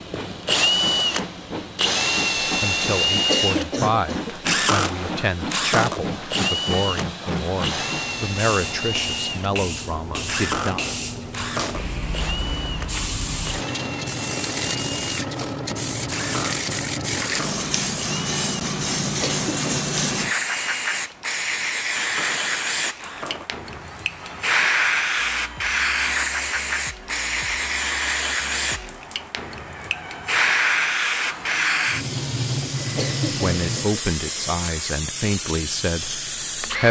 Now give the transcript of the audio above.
until 8:45, when we attend chapel to the glory of the Lord. The meretricious melodrama did not when it opened its eyes and faintly said,